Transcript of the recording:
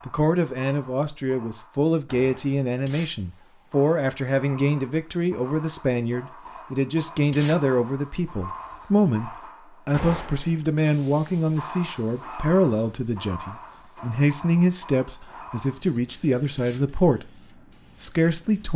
The court of Anne of Austria was full of gaiety and animation, for after having gained a victory over the Spaniard, it had just gained another over the people. At the moment, Athos perceived a man walking on the seashore parallel to the jetty, and hastening his steps as if to reach the other side of the port. Scarcely